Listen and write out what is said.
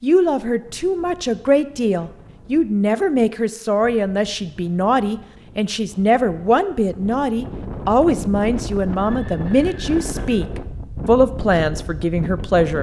You love her too much, a great deal. You'd never make her sorry unless she'd be naughty, and she's never one bit naughty. Always minds you and Mama the minute you speak. Full of plans for giving her pleasure.